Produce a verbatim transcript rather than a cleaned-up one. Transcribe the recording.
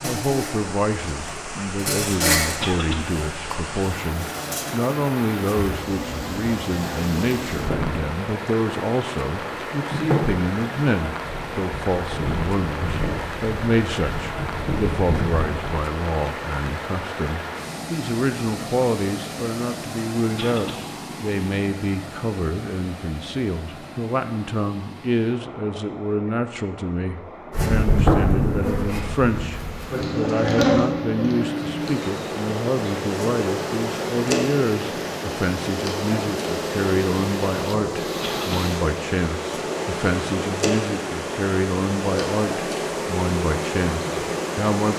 A whole for vices, but everyone according to its proportion, not only those which reason and nature condemn, but those also which the opinion of men, though false and rumors, have made such, if authorized by law and custom. These original qualities are not to be rooted out. They may be covered and concealed. The Latin tongue is, as it were, natural to me. I understand it better than French, but I have not been used to speak it, nor hardly to write it these forty years. The fancies of music are carried on by art, won by chance. The fancies of music are carried on by art, won by chance. How much